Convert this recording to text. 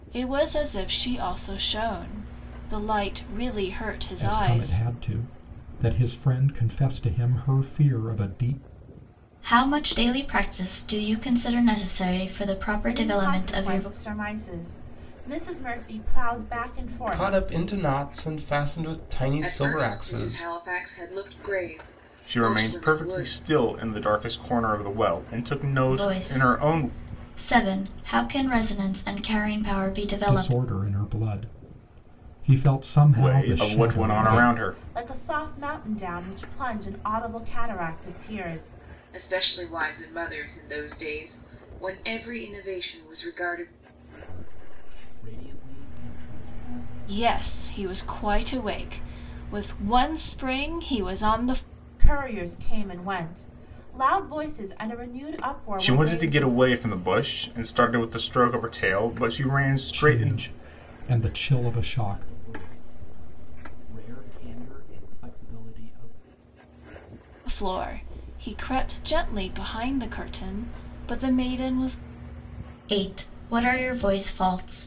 It was as if she also shone. The light really hurt his eyes. As Comet had to, that his friend confessed to him her fear of a deep... How much daily practice do you consider necessary for the proper development of your... surmises. Mrs. Murphy plowed back and forth. Caught up into knots and fastened with tiny silver axes. Mrs. Halifax had looked grave. She remained perfectly still in the darkest corner of the well, and took notes in her own... 7. How can resonance and carrying power be developed? Disorder in her blood. He felt somehow the of what went on around her. Like a soft mountain down which plunged an audible cataract of tears. Especially wives and mothers in those days, when every innovation was regarded... Yes, he was quite awake. With one spring he was on the... Couriers came and went. Loud voices and a renewed uproar. She wanted to get away from the bush and started with the stroke of her tail, but she ran straight into... and the chill of a shock. Rare candor and flexibility of... the floor. He crept gently behind the curtain, but the maiden was... 8. What are your voice faults?